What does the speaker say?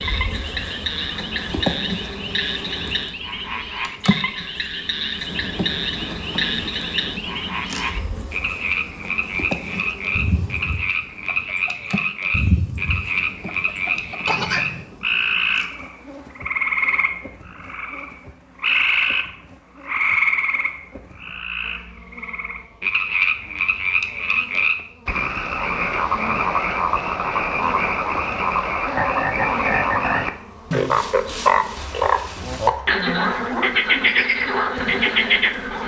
(no speech)